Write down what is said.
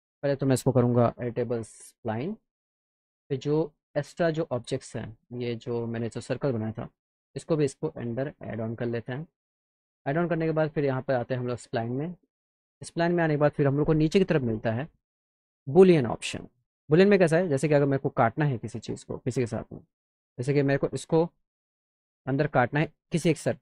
पहले तो मैं इसको करूँगा एडिटेबल स्प्लाइन पे, जो एक्स्ट्रा जो ऑब्जेक्ट्स हैं, ये जो मैंने जो सर्कल बनाया था इसको भी इसको अंदर ऐड ऑन कर लेते हैं। ऐड ऑन करने के बाद फिर यहाँ पर आते हैं हम लोग स्प्लाइन में। स्प्लाइन में आने के बाद फिर हम लोग को नीचे की तरफ मिलता है बुलियन ऑप्शन। बुलियन में कैसा है, जैसे कि अगर मेरे को काटना है किसी चीज़ को किसी के साथ में, जैसे कि मेरे को इसको अंदर काटना है किसी एक सर्कल,